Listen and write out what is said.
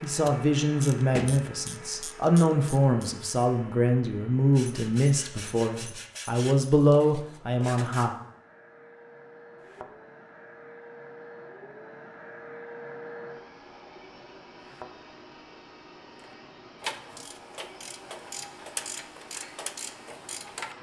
He saw visions of magnificence, unknown forms of solemn grandeur moved in mist before him. I was below, I am on high.